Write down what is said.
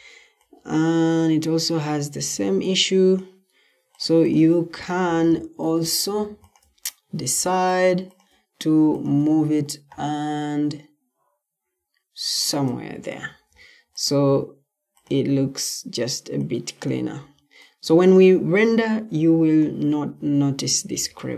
and it also has the same issue. So you can also decide to move it and somewhere there, so it looks just a bit cleaner. So when we render, you will not notice this creep.